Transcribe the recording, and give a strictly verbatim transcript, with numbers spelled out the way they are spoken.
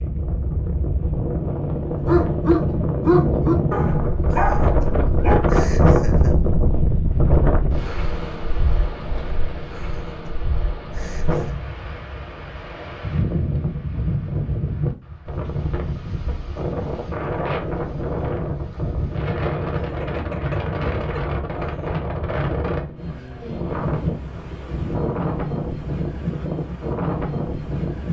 (no speech)